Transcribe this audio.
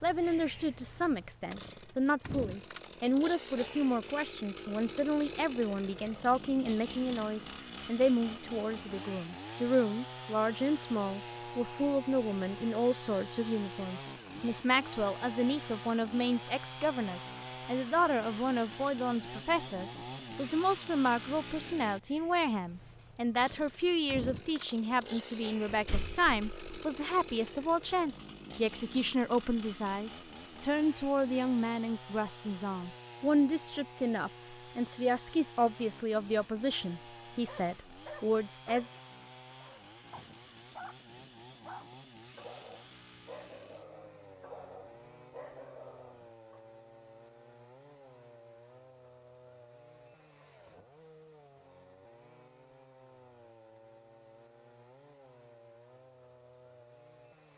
Levin understood to some extent, though not fully, and would have put a few more questions when suddenly everyone began talking and making a noise, and they moved towards the big room. The rooms, large and small, were full of noblemen in all sorts of uniforms. Miss Maxwell, as the niece of one of Maine's ex-governors, and the daughter of one of Boydell's professors, was the most remarkable personality in Wareham, and that her few years of teaching happened to be in Rebecca's time was the happiest of all chances. The executioner opened his eyes, turned toward the young man and grasped his arm. "One district's enough, and Sviazhsky's obviously of the opposition," he said, words as